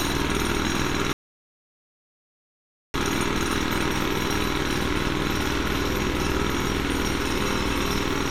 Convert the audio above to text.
(no speech)